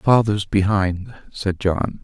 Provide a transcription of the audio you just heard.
"Father's behind," said John.